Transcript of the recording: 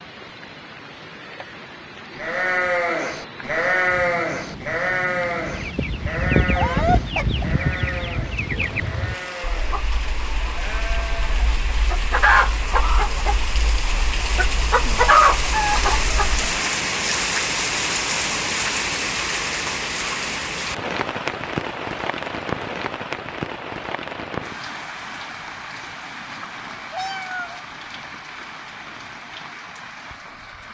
(no speech)